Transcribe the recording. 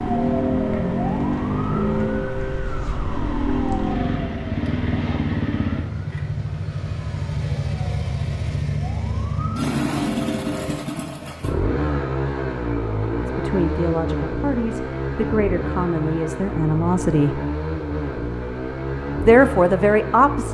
Between theological parties, the greater commonly is their animosity. Therefore, the very opposite